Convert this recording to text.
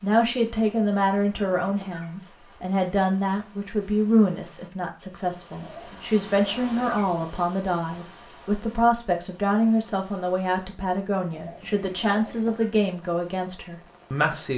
Now she had taken the matter into her own hands, and had done that which would be ruinous if not successful. She was venturing her all upon the dive, with the prospect of drowning herself on the way out to Patagonia should the chances of the game go against her.